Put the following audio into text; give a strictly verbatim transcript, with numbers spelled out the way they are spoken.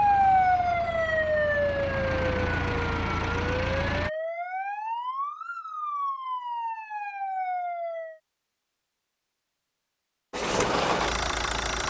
(no speech)